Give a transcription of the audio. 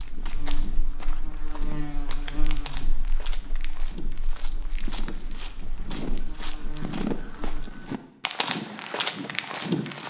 (no speech)